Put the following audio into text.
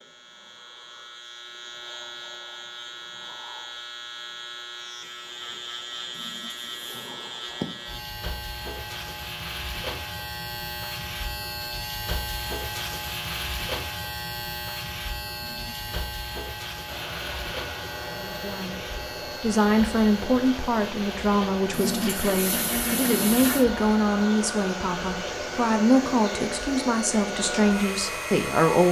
Designed for an important part in the drama which was to be played. But it is no good going on in this way, Papa, for I have no call to excuse myself to strangers. They are old.